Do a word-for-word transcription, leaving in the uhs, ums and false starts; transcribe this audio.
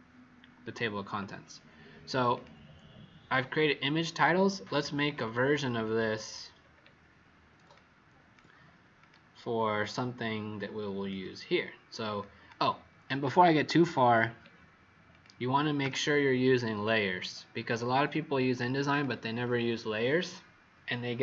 the table of contents. So I've created image titles. Let's make a version of this for something that we will use here. So, oh, and before I get too far, you want to make sure you're using layers, because a lot of people use InDesign but they never use layers and they get